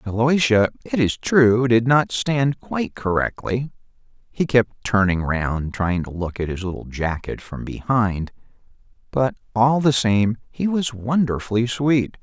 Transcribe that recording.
Elisha, it is true, did not stand quite correctly. He kept turning round, trying to look at his little jacket from behind. But all the same, he was wonderfully sweet.